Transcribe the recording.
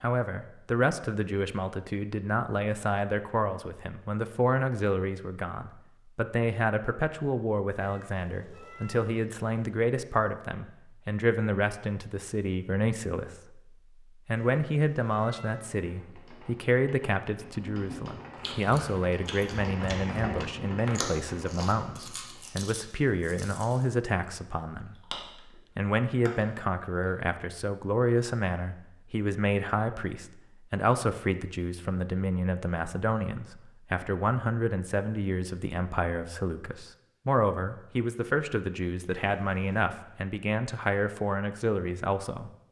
However, the rest of the Jewish multitude did not lay aside their quarrels with him when the foreign auxiliaries were gone, but they had a perpetual war with Alexander until he had slain the greatest part of them and driven the rest into the city Vernacilis. And when he had demolished that city, he carried the captives to Jerusalem. He also laid a great many men in ambush in many places of the mountains, and was superior in all his attacks upon them. And when he had been conqueror after so glorious a manner, he was made high priest, and also freed the Jews from the dominion of the Macedonians, after 170 years of the empire of Seleucus. Moreover, he was the first of the Jews that had money enough, and began to hire foreign auxiliaries also.